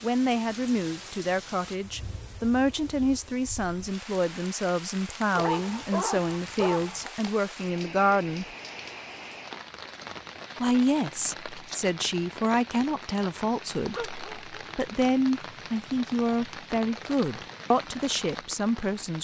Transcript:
When they had removed to their cottage, the merchant and his 3 sons employed themselves in ploughing and sowing the fields, and working in the garden. "Why, yes," said she, "for I cannot tell a falsehood. But then I think you are very good." Brought to the ship, some persons